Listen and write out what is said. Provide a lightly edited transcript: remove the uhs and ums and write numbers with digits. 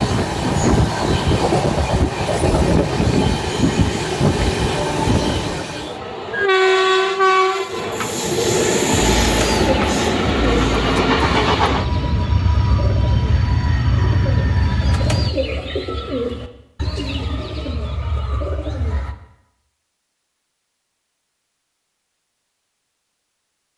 (no speech)